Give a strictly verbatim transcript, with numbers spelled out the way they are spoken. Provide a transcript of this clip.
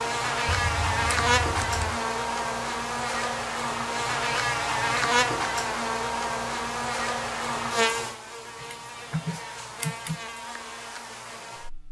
(no speech)